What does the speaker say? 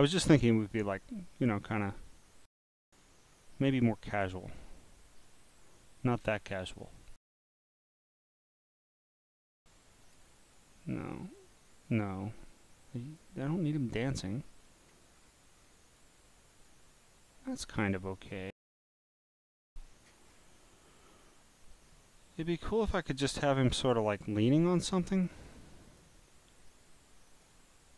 I was just thinking it would be like, you know, kind of maybe more casual. Not that casual. No. No. I don't need him dancing. That's kind of okay. It'd be cool if I could just have him sort of like leaning on something.